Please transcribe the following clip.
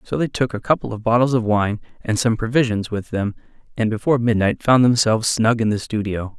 So they took a couple of bottles of wine and some provisions with them, and before midnight found themselves snug in the studio.